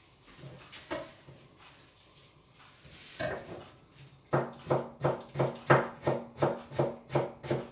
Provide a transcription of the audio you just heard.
(no speech)